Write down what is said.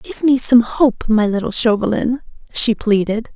"Give me some hope, my little Chauvelin," she pleaded.